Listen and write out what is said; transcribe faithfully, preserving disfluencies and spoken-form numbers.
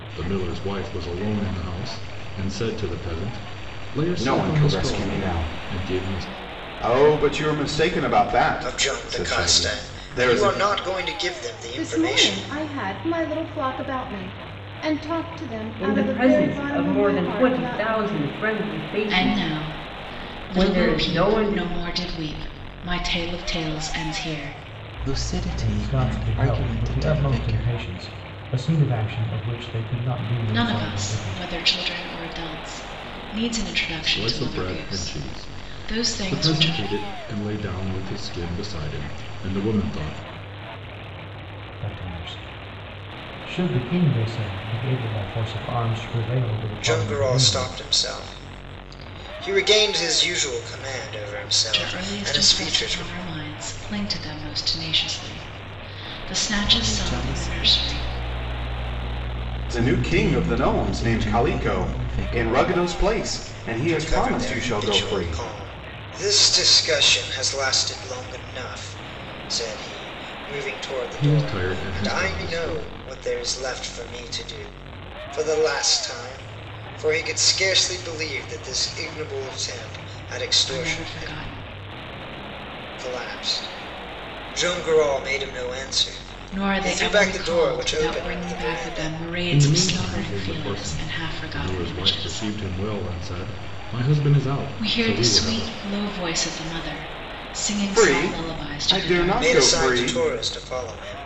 The miller's wife was alone in the house, and said to the peasant, "Lay yourself on this rescue me now," and gave him his... "Oh, but you are mistaken about that," objected the Costa. "You are not going to give them the information." This morning I had my little flock about me, and talked to them in the presence of more than twenty thousand friendly faces. And now, when there is no one no more did weep, my tale of tales ends here. Lucidity and argumentative vigor. A scene of action of which they could not do. None of us, whether children or adults, needs an introduction to Mother Goose. Those things which are... ate it and lay down with his skin beside him, and the woman thought, should the king, they said, be able by force of arms to prevail over the Joam Garral stopped himself. He regained his usual command over himself, and his features were... our minds cling to them most tenaciously. The snatches sung in the nursery. The new king of the gnomes named Kaliko, in Ruggedo's place, and he has promised you shall go free. This discussion has lasted long enough, said he, moving toward the door, tired and I know what there is left for me to do. For the last time, for he could scarcely believe that this ignoble attempt at extortion had collapsed. Joam Garral made him no answer. Nor are they ever back the door, which without bringing back with them myriads of slumbering feelings and half-forgotten images. The wife received him well and said, "My husband is out." We hear so the sweet, low voice of the mother, singing free? Soft lullabies to I dare not go free. Made a sign to Torres to follow him.